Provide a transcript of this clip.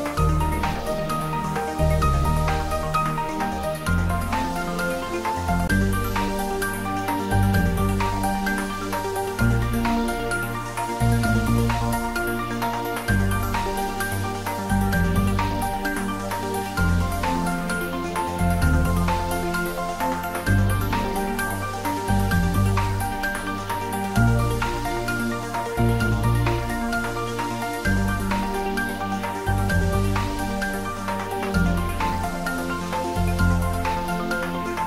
(no speech)